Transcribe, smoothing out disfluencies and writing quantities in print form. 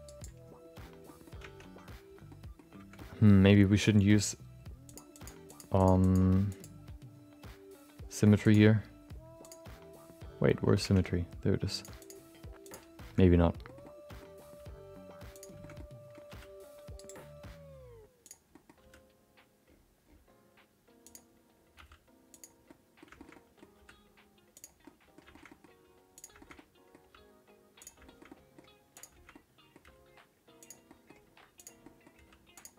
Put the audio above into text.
Maybe we shouldn't use symmetry here. Wait, where's symmetry? There it is. Maybe not.